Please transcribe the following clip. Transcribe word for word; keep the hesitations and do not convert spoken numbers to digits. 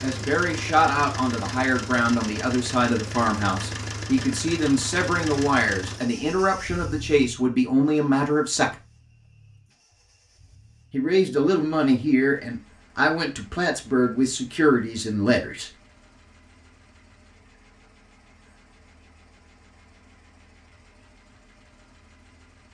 As Barry shot out onto the higher ground on the other side of the farmhouse, he could see them severing the wires, and the interruption of the chase would be only a matter of seconds. He raised a little money here, and I went to Plattsburgh with securities and letters.